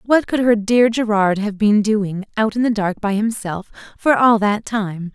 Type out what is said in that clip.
What could her dear Gerard have been doing out in the dark by himself for all that time?